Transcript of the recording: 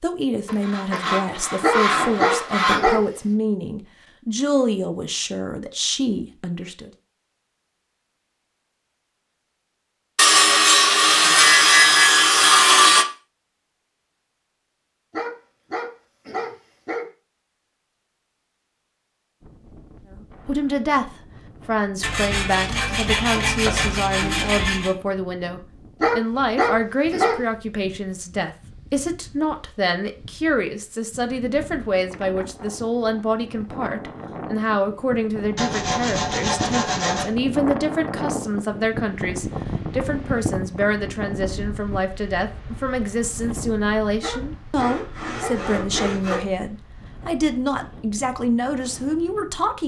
Though Edith may not have grasped the full force of the poet's meaning, Julia was sure that she understood. Put him to death! Franz sprang back, but the Count seized his arm and held him before the window. In life, our greatest preoccupation is death. Is it not, then, curious to study the different ways by which the soul and body can part, and how, according to their different characters, temperaments, and even the different customs of their countries, different persons bear the transition from life to death, from existence to annihilation? No, said Brenda, shaking her head. I did not exactly notice whom you were talking